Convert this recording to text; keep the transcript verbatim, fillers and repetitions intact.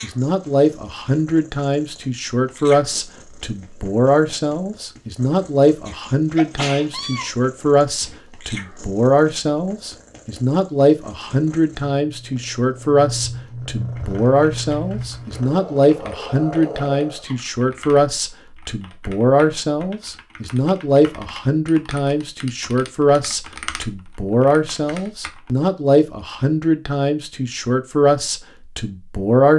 Is not life a hundred times too short for us to bore ourselves? Is not life a hundred times too short for us to bore ourselves? Is not life a hundred times too short for us to bore ourselves? Is not life a hundred times too short for us to bore ourselves? Is not life a hundred times too short for us to bore ourselves? Not life a hundred times too short for us to bore ourselves?